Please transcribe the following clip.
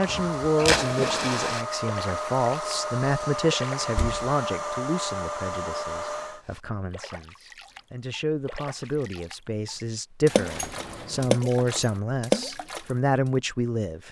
Imagine worlds in which these axioms are false. The mathematicians have used logic to loosen the prejudices of common sense, and to show the possibility of spaces differing, some more, some less, from that in which we live.